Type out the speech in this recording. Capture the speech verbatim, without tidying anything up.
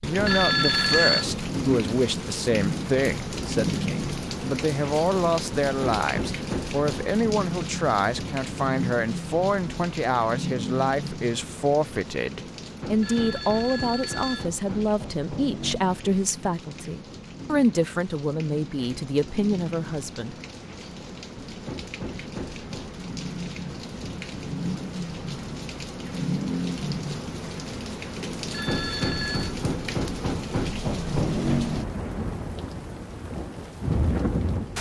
"You're not the first who has wished the same thing," said the king. "But they have all lost their lives, for if anyone who tries can't find her in four and twenty hours, his life is forfeited." Indeed, all about its office had loved him, each after his faculty. However indifferent a woman may be to the opinion of her husband,